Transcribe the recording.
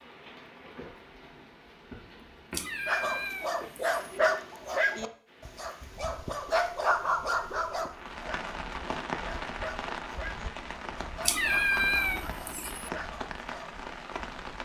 (no speech)